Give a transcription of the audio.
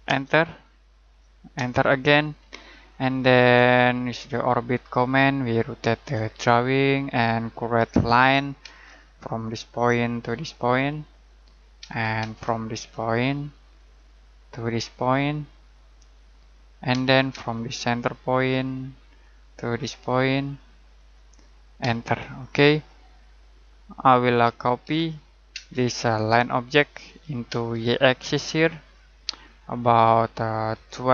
enter again, and then use the orbit command. We rotate the drawing and create line from this point to this point, and from this point to this point, and then from the center point to this point, enter. Okay, I will copy this line object into y-axis here about 12